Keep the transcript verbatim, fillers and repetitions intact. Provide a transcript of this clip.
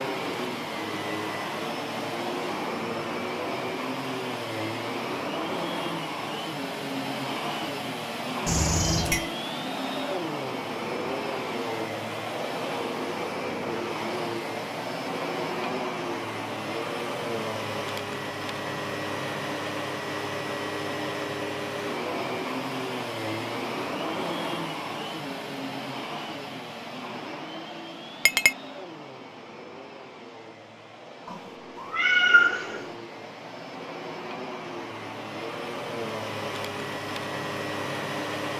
(no speech)